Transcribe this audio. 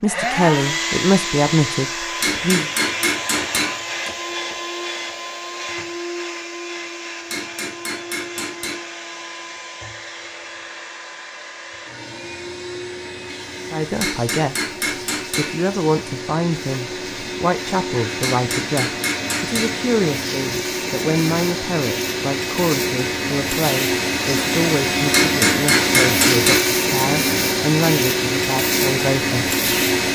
Mr. Kelly, it must be admitted, tied up, I guess. If you ever want to find him, Whitechapel's the right address. It is a curious thing that when minor poets write choruses for a play, they should always consider it necessary to adopt care and language of a bad translation.